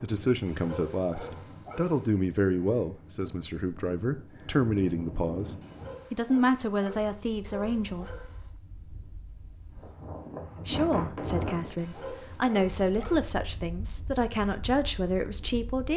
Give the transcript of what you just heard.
The decision comes at last. "That'll do me very well," says Mr. Hoopdriver, terminating the pause. "It doesn't matter whether they are thieves or angels." "Sure," said Catherine. "I know so little of such things that I cannot judge whether it was cheap or dear."